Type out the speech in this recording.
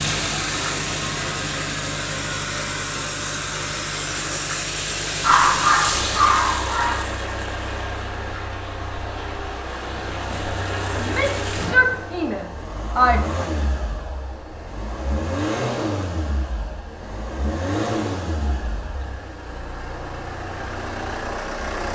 Mr. Penis, I believe.